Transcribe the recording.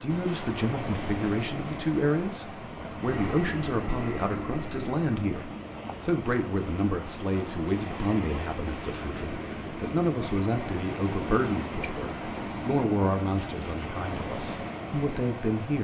Do you notice the general configuration of the two areas? Where the oceans are upon the outer crust is land here. So great were the number of slaves who waited upon the inhabitants of Phutra, that none of us was apt to be overburdened with work, nor were our masters unkind to us. And would they have been here